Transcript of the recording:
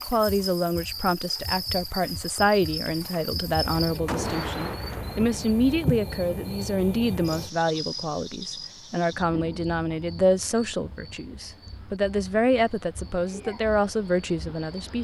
Qualities alone which prompt us to act our part in society are entitled to that honorable distinction. It must immediately occur that these are indeed the most valuable qualities, and are commonly denominated the social virtues, but that this very epithet supposes that there are also virtues of another species.